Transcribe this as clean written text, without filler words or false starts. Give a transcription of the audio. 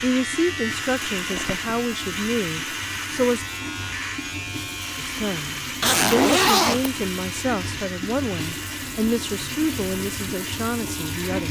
We received instructions as to how we should move, so as to turn. Then Mr. Haynes and myself started one way, and Mr. Struble and Mrs. O'Shaughnessy the other.